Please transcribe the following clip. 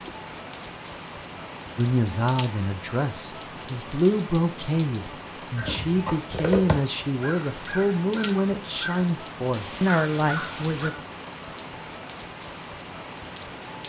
Dunyazad in a dress of blue brocade, and she became as she were the full moon when it shineth forth. In our life was a